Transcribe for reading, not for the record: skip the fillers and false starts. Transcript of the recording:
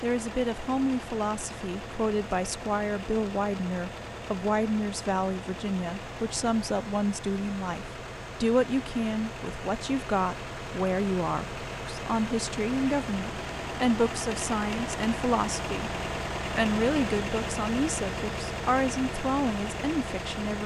There is a bit of homely philosophy quoted by Squire Bill Widener of Widener's Valley, Virginia, which sums up one's duty in life. Do what you can with what you've got, where you are. On history and government, and books of science and philosophy. And really good books on these subjects are as enthralling as any fiction ever